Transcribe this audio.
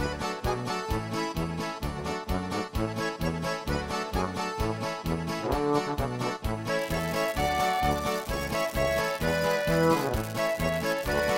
(no speech)